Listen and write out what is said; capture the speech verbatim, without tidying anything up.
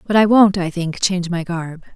But I won't, I think, change my garb.